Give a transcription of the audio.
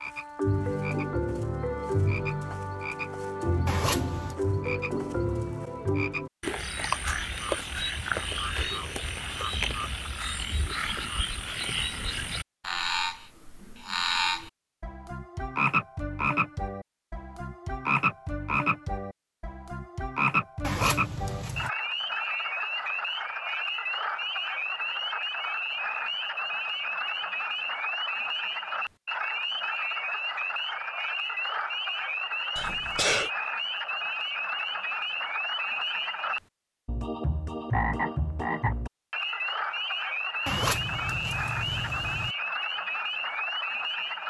(no speech)